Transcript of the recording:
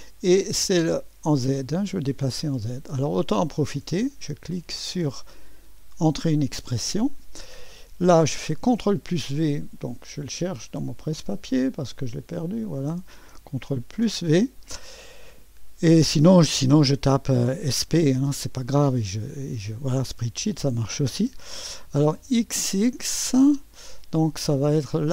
Et c'est en Z, hein, je veux déplacer en Z. Alors autant en profiter, je clique sur entrer une expression. Là, je fais CTRL plus V, donc je le cherche dans mon presse-papier parce que je l'ai perdu, voilà, CTRL plus V. Et sinon je tape SP, hein, c'est pas grave, voilà, Spreadsheet, ça marche aussi. Alors XX, donc ça va être là.